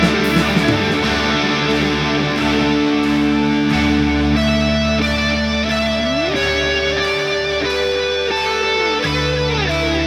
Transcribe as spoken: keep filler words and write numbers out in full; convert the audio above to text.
(no speech)